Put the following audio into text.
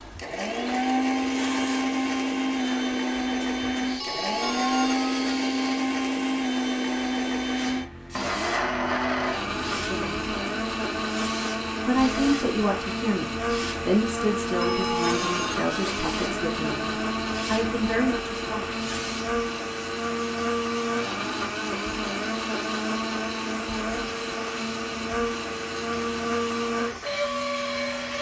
But I think that you ought to hear me." Then he stood still with his hands in his trousers pockets, looking at me. "I have been very much obliged."